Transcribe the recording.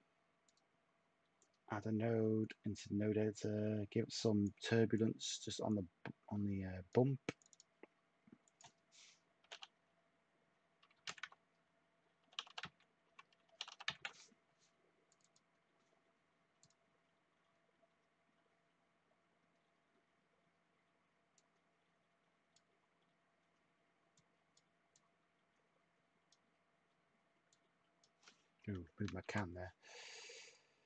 Add a node into the node editor. Give it some turbulence just on the bump. Ooh, move my can there.